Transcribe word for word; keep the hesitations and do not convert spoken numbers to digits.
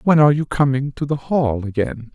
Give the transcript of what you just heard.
When are you coming to the hall again?